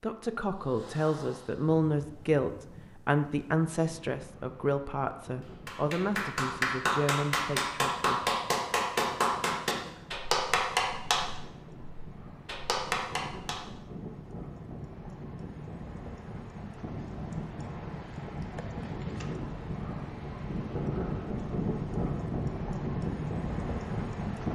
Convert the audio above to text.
Dr. Cockle tells us that Mullner's Guilt and The Ancestress of Grillparzer are the masterpieces of German patriarchy.